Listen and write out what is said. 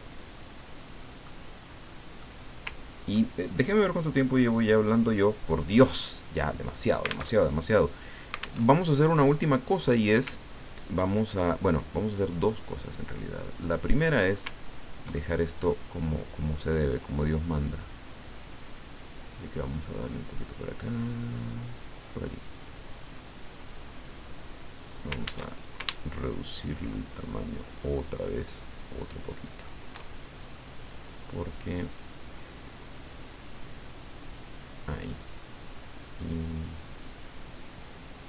Y déjenme ver cuánto tiempo llevo ya hablando yo. Por Dios, ya demasiado. Vamos a hacer una última cosa y es... vamos a hacer dos cosas en realidad. La primera es dejar esto como se debe, como Dios manda. Así que vamos a darle un poquito por acá, por aquí. Vamos a reducir el tamaño otra vez, otro poquito. Porque... ahí.